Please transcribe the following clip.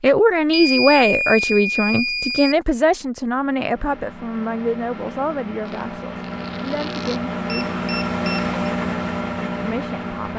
It were an easy way, Archie rejoined, to gain in possession to nominate a puppet from among the nobles already your vassals, and then to gain permission, Papa.